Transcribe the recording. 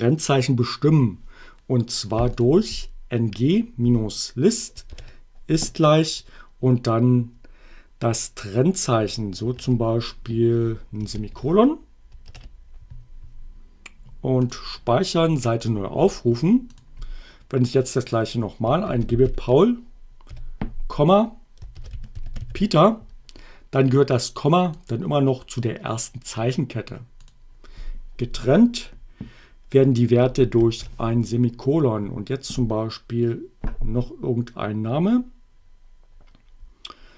Trennzeichen bestimmen. Und zwar durch ng-list ist gleich und dann das Trennzeichen, so zum Beispiel ein Semikolon. Und speichern, Seite neu aufrufen. Wenn ich jetzt das gleiche nochmal eingebe, Paul, Peter, dann gehört das Komma dann immer noch zu der ersten Zeichenkette. Getrennt werden die Werte durch ein Semikolon. Und jetzt zum Beispiel noch irgendein Name.